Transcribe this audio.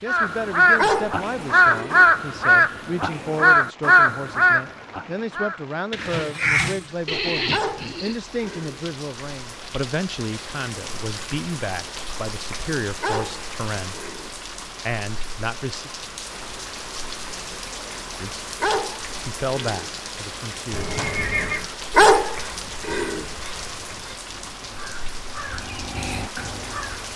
Guess we better be getting Step Lively strong, he said, reaching forward and stroking the horse's neck. Then they swept around the curve, and the bridge lay before them, indistinct in the drizzle of rain. But eventually, Conda was beaten back by the superior force Turenne, and, not resisting, he fell back at a confused.